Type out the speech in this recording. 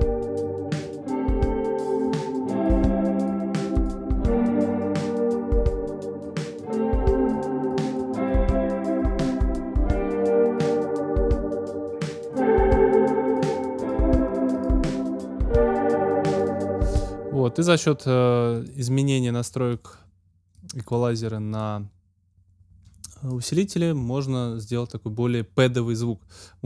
Вот, и за счет изменения настроек эквалайзера на усилителе можно сделать такой более пэдовый звук.